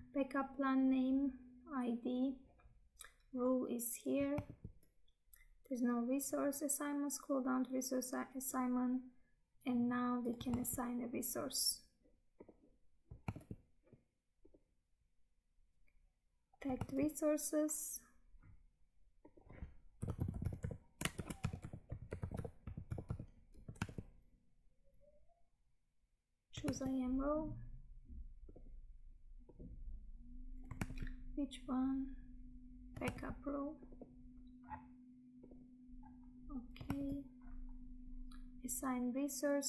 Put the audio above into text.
backup plan name, ID, rule is here. There's no resource assignment, scroll down to resource assignment, and now we can assign a resource. Tagged resources. Choose IAM row. Which one? Backup row. Okay. Assign resource.